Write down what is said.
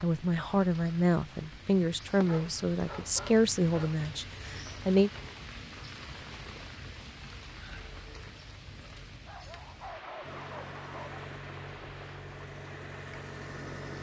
and with my heart in my mouth and fingers trembling so that I could scarcely hold a match, I made